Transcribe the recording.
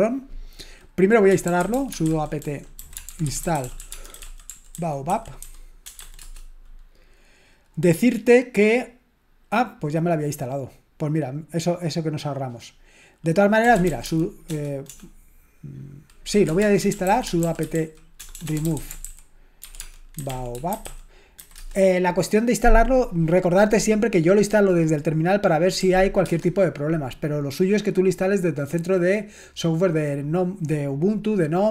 Primero voy a instalarlo, sudo apt install Baobab. Decirte que... Ah, pues ya me lo había instalado. Pues mira, eso que nos ahorramos. De todas maneras, mira, sí, lo voy a desinstalar, sudo apt remove Baobab. La cuestión de instalarlo, recordarte siempre que yo lo instalo desde el terminal para ver si hay cualquier tipo de problemas, pero lo suyo es que tú lo instales desde el centro de software de Ubuntu, de GNOME,